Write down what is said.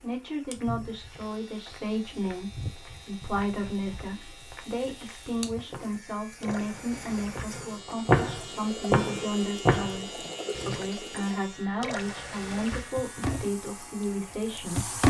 Nature did not destroy the sage men, replied Arnetta. They extinguished themselves in making an effort to accomplish something beyond their powers. Progress has now reached a wonderful state of civilization.